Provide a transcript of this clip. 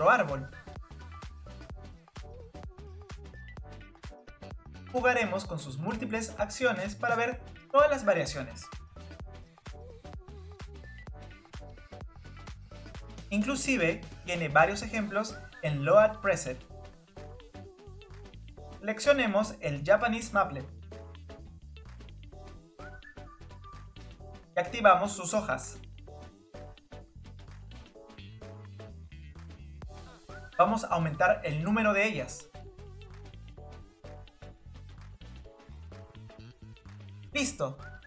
árbol. Jugaremos con sus múltiples acciones para ver todas las variaciones. Inclusive tiene varios ejemplos en Load Preset. Seleccionemos el Japanese Maplet y activamos sus hojas. Vamos a aumentar el número de ellas. ¡Listo!